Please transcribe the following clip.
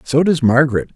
So does Margaret.